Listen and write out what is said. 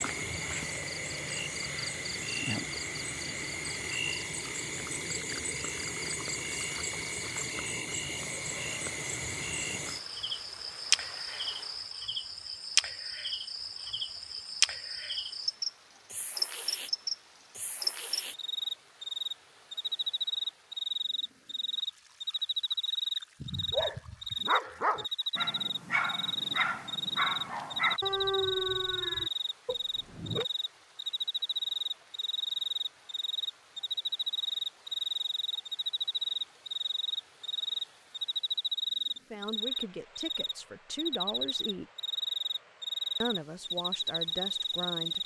Found we could get tickets for $2 each. None of us washed our dust grind